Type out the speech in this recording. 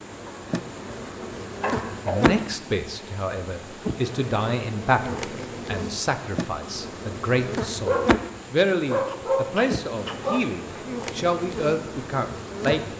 Next best, however, is to die in battle and sacrifice a great soul. Verily, a place of healing shall the earth become. Like